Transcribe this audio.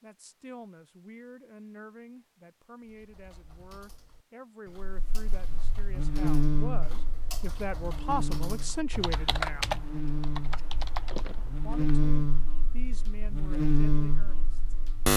That stillness, weird, unnerving, that permeated, as it were, everywhere through that mysterious house was, if that were possible, accentuated now. These men were in deadly earnest.